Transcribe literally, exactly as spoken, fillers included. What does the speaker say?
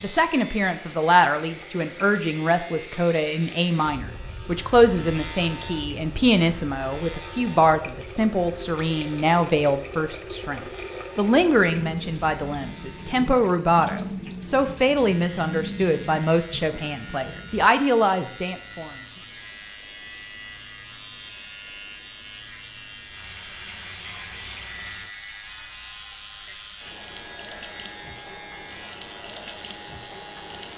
The second appearance of the latter leads to an urging restless coda in A minor, which closes in the same key and pianissimo with a few bars of the simple, serene, now veiled first string. The lingering mentioned by Delims is tempo rubato, so fatally misunderstood by most Chopin players. The idealized dance form